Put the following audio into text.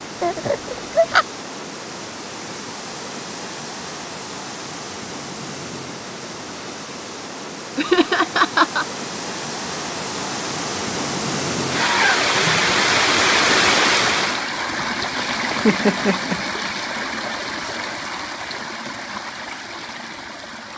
(no speech)